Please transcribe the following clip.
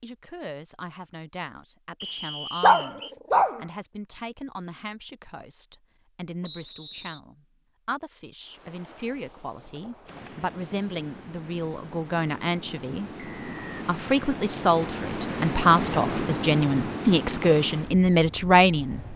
It occurs, I have no doubt, at the Channel Islands, and has been taken on the Hampshire coast and in the Bristol Channel. Other fish of inferior quality, but resembling the real Gorgona anchovy, are frequently sold for it and passed off as genuine. The excursion in the Mediterranean.